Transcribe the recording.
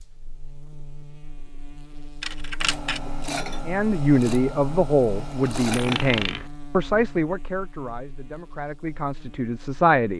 and unity of the whole would be maintained. Precisely what characterized a democratically constituted society.